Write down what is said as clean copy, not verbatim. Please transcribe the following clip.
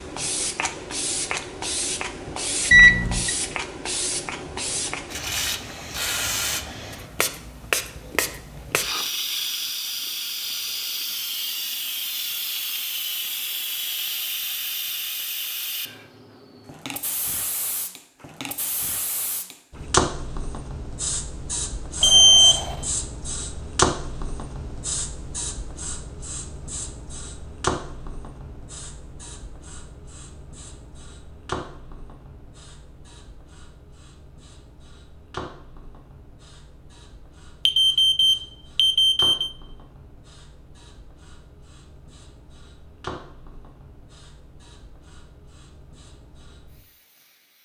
(no speech)